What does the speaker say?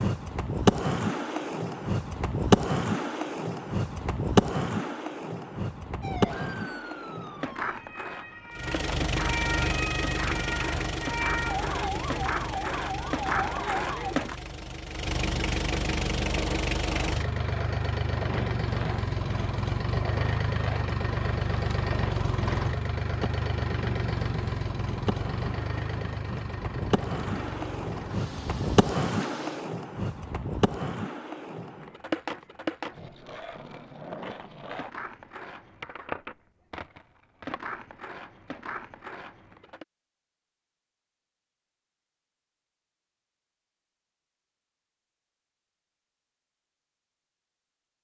(no speech)